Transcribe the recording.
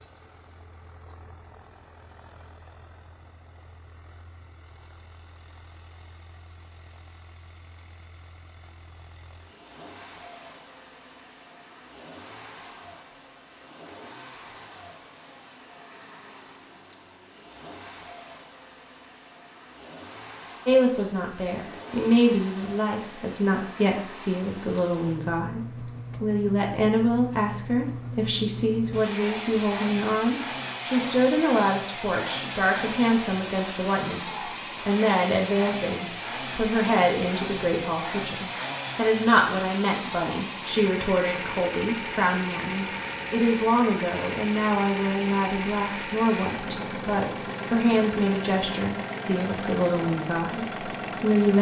Aleph was not there. Maybe the light has not yet sealed the little one's eyes. Will you let Annabelle ask her if she sees what it is you hold in your arms? She stood in the latticed porch, dark and handsome against the whiteness, and then, advancing, put her head into the great hall kitchen. "That is not what I meant, Bunny," she retorted coldly, frowning at me. "It is long ago, and now I will neither laugh nor wept, but..." Her hands made a gesture, sealed the little one's eyes. "Will you